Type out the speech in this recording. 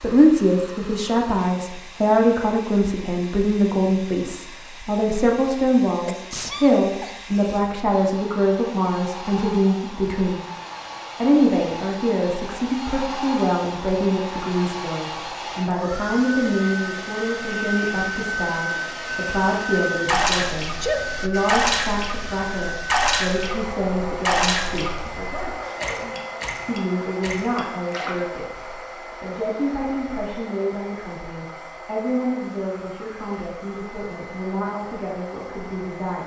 But Lynceus, with his sharp eyes, had already caught a glimpse of him bringing the golden fleece, while their several stone walls, a hill, and the black shadows of the grove of Mars intervened between. At any rate, our hero succeeded perfectly well in breaking up the greensward, and by the time that the moon and the quarter of their journey up the sky, the ploughed field lay before them, a large tract of black earth, ready to descend at the dragon's feet. He was not, however, Dick, but judging by the impression made on the company, everyone observed that your conduct and deportment were not altogether what could be desired.